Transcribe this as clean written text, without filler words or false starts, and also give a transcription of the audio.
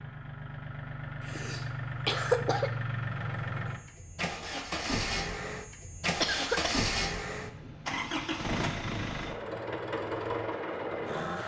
(no speech)